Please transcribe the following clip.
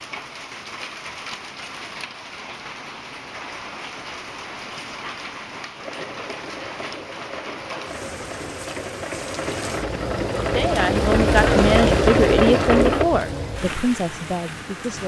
Today I have only got to manage a bigger idiot than before. The princess begged that this